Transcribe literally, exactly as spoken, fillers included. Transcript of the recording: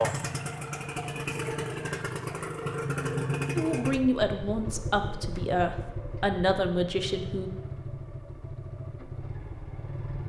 He will bring you at once up to the earth. Another magician who